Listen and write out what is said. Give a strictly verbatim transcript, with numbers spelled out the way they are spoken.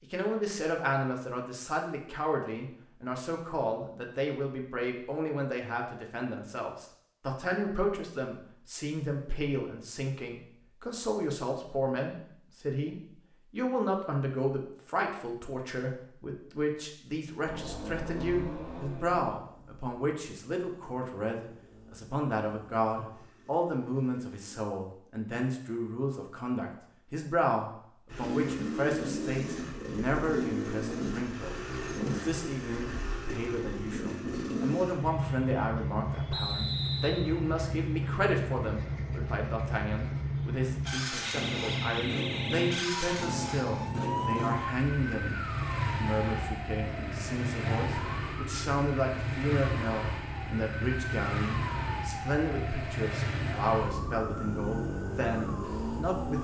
It can only be said of animals that are decidedly cowardly and are so called that they will be brave only when they have to defend themselves. D'Artagnan approaches them, seeing them pale and sinking. "Console yourselves, poor men," said he. "You will not undergo the frightful torture with which these wretches threatened you." His brow, upon which his little court read, as upon that of a god, all the movements of his soul, and thence drew rules of conduct. His brow, upon which affairs of state never impressed a wrinkle, was this evening paler than usual, and more than one friendly eye remarked that pallor. "Then you must give me credit for them," replied D'Artagnan, with his imperceptible irony. "They do better still. They are hanging them," murmured Fouquet in a sinister voice, which sounded like the female knell in that rich gown, splendid with pictures, flowers, velvet and gold. Then, not with